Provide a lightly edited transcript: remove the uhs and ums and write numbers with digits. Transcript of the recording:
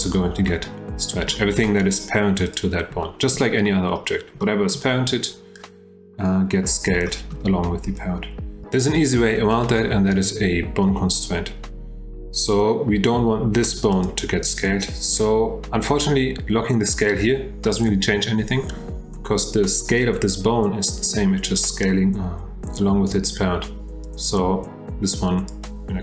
going to get stretched. Everything that is parented to that bond, just like any other object. Whatever is parented gets scaled along with the parent. There's an easy way around that, and that is a bond constraint. So we don't want this bond to get scaled. So unfortunately, locking the scale here doesn't really change anything, because the scale of this bone is the same. It's just scaling along with its parent. So this one